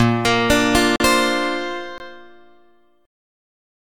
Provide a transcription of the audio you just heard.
(no speech)